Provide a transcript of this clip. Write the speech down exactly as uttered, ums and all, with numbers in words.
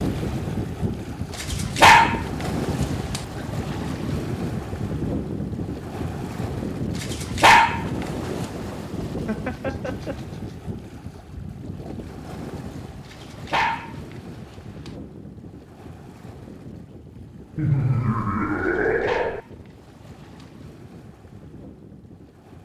(no speech)